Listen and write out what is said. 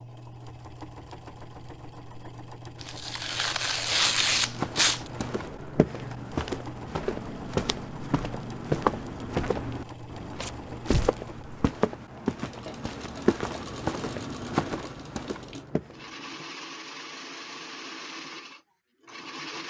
(no speech)